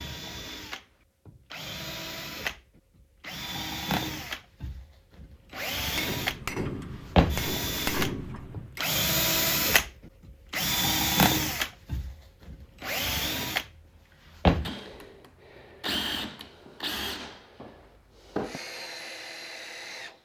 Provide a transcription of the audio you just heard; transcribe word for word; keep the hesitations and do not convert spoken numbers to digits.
(no speech)